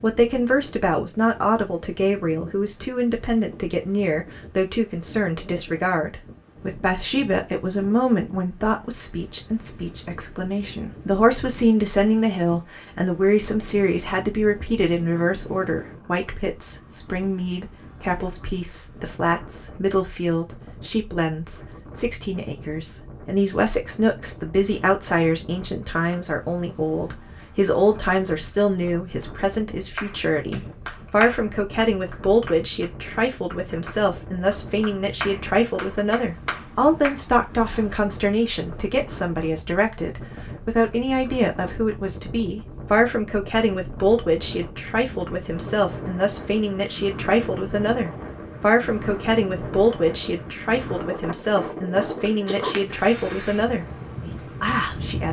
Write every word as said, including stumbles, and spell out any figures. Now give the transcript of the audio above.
What they conversed about was not audible to Gabriel, who was too independent to get near, though too concerned to disregard. With Bathsheba it was a moment when thought was speech and speech explanation. The horse was seen descending the hill, and the wearisome series had to be repeated in reverse order: White Pits, Spring Mead, Capel's Piece, The Flats, Middlefield, Sheeplands, Sixteen Acres. In these Wessex nooks the busy outsider's ancient times are only old. His old times are still new, his present is futurity. Far from coquetting with Boldwood, she had trifled with himself, and thus feigning that she had trifled with another. All then stalked off in consternation, to get somebody as directed, without any idea of who it was to be. Far from coquetting with Boldwood, she had trifled with himself, and thus feigning that she had trifled with another. Far from coquetting with Boldwood, she had trifled with himself, and thus feigning that she had trifled with another. Ah, she added